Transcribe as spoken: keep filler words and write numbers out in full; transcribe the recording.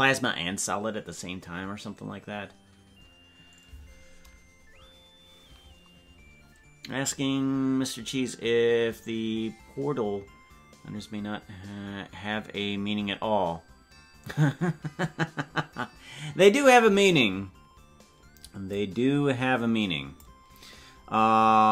Plasma and solid at the same time or something like that. Asking Mister Cheese if the portal unders may not uh, have a meaning at all. They do have a meaning. They do have a meaning. Uh...